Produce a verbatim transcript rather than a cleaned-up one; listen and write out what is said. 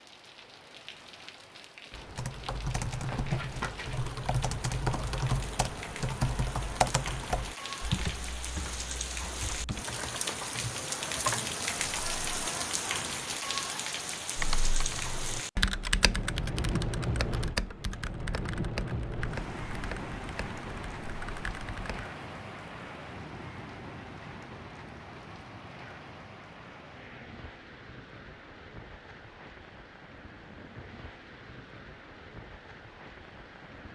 (no speech)